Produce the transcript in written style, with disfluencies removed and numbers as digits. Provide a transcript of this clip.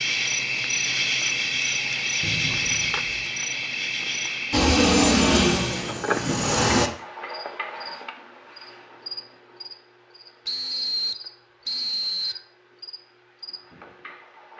(no speech)